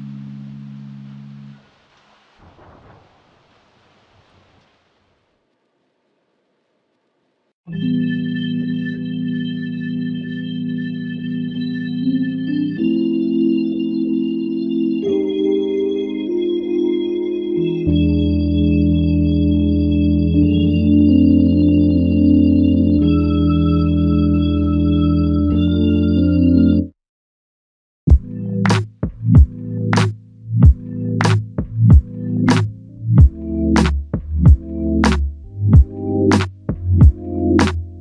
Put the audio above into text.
(no speech)